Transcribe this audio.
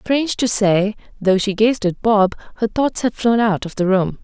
Strange to say, though she gazed at Bob, her thoughts had flown out of the room.